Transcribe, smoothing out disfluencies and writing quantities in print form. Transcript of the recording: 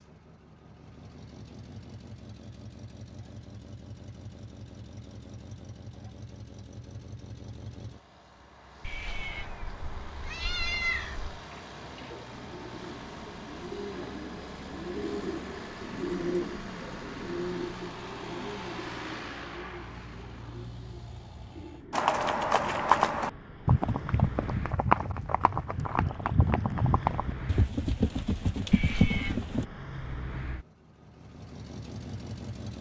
(no speech)